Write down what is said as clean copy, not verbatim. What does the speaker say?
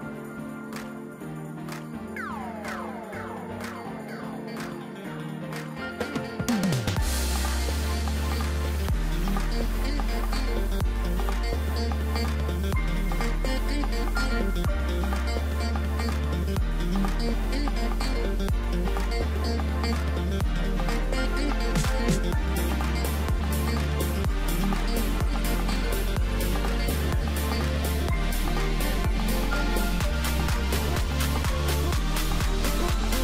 (no speech)